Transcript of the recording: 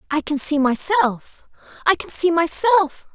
I can see myself. I can see myself.